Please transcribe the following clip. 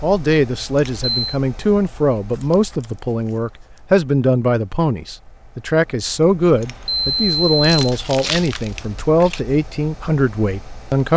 All day the sledges have been coming to and fro, but most of the pulling work has been done by the ponies. The track is so good that these little animals haul anything from 12 to 18 hundredweight.